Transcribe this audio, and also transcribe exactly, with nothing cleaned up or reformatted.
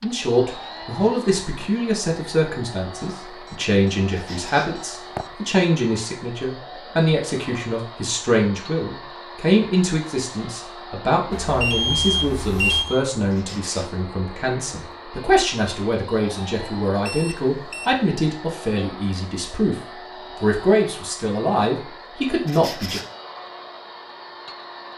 In short, the whole of this peculiar set of circumstances, the change in Geoffrey's habits, the change in his signature, and the execution of his strange will, came into existence about the time when Missus Wilson was first known to be suffering from cancer. The question as to whether Graves and Geoffrey were identical admitted of fairly easy disproof, for if Graves was still alive, he could not be Geoffrey.